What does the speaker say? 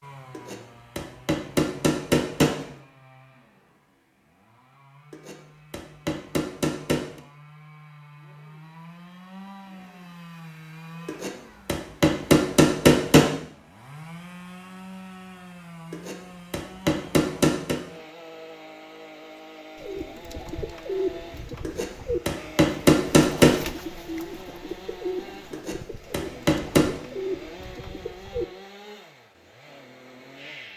(no speech)